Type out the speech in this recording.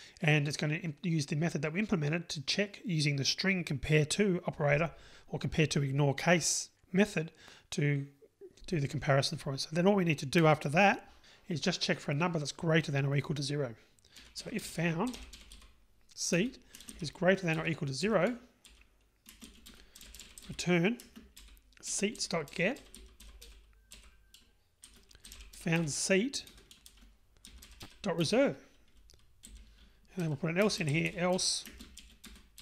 And it's going to use the method that we implemented to check using the string compare to operator or compare to ignore case method to do the comparison for us. So then all we need to do after that is just check for a number that's greater than or equal to 0. So if found seat is greater than or equal to 0, return seats.get found seat.reserve. And then we'll put an else in here, else